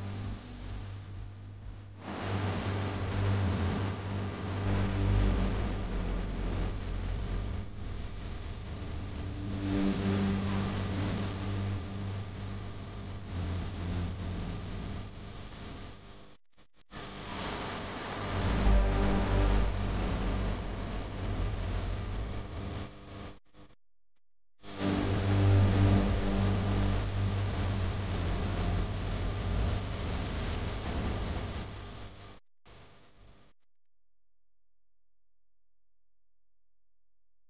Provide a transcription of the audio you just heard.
(no speech)